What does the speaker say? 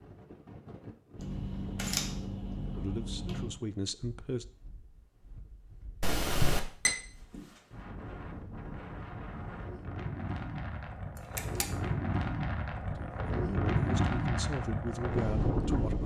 Of social sweetness and consulted with regard to what